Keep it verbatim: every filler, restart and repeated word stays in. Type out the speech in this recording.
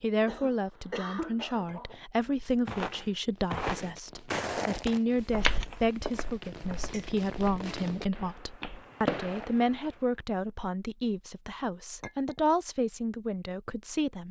He therefore left to John Trenchard everything of which he should die possessed. Effi near death begged his forgiveness if he had wronged him in aught. Saturday the men had worked out upon the eaves of the house, and the dolls facing the window could see them.